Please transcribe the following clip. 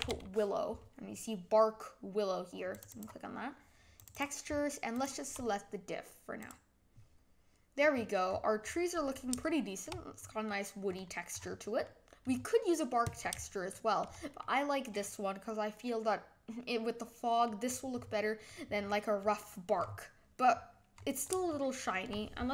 willow. And you see bark willow here. So I'm gonna click on that. Textures, and let's just select the diff for now. There we go. Our trees are looking pretty decent. It's got a nice woody texture to it. We could use a bark texture as well, but I like this one because I feel that with the fog, this will look better than like a rough bark. But it's still a little shiny, and